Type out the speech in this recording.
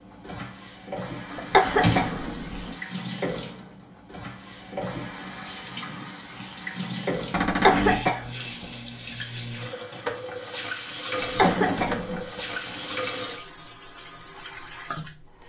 (no speech)